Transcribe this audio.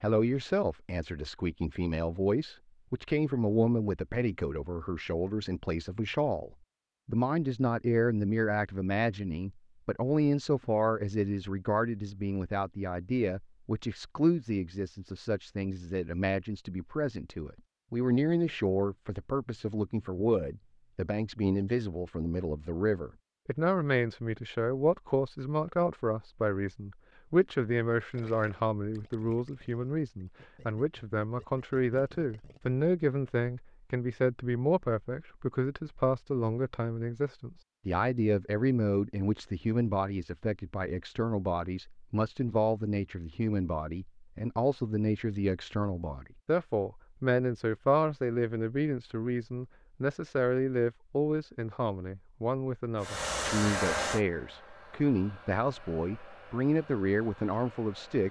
"Hello yourself," answered a squeaking female voice, which came from a woman with a petticoat over her shoulders in place of a shawl. The mind does not err in the mere act of imagining, but only in so far as it is regarded as being without the idea, which excludes the existence of such things as it imagines to be present to it. We were nearing the shore for the purpose of looking for wood, the banks being invisible from the middle of the river. It now remains for me to show what course is marked out for us by reason, which of the emotions are in harmony with the rules of human reason, and which of them are contrary thereto. For no given thing can be said to be more perfect because it has passed a longer time in existence. The idea of every mode in which the human body is affected by external bodies must involve the nature of the human body, and also the nature of the external body. Therefore, men, in so far as they live in obedience to reason, necessarily live always in harmony, one with another. She moved upstairs. Cooney, the houseboy, bringing up the rear with an armful of sticks,